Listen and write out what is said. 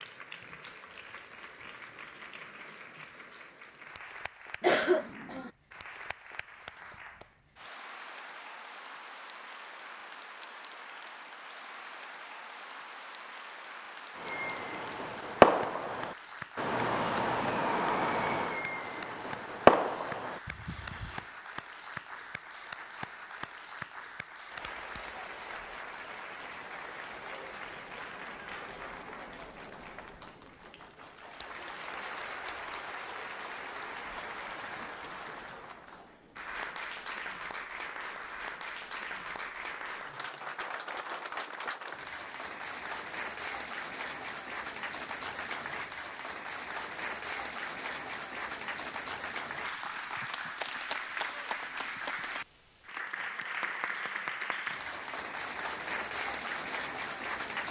(no speech)